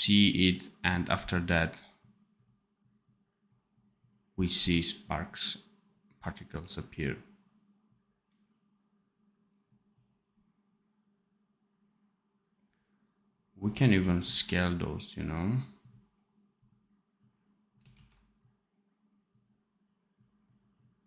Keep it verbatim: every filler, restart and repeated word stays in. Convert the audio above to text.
see it, and after that we see sparks, particles appear. We can even scale those, you know.